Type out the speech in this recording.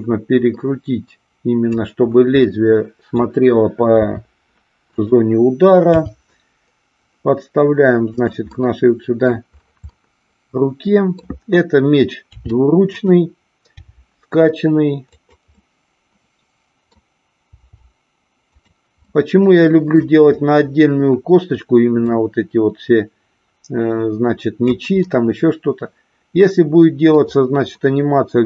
Нужно перекрутить, именно чтобы лезвие смотрело по зоне удара. Подставляем, значит, к нашей вот сюда руке. Это меч двуручный, скачанный. Почему я люблю делать на отдельную косточку именно вот эти вот все, значит, мечи, там еще что-то. Если будет делаться, значит, анимация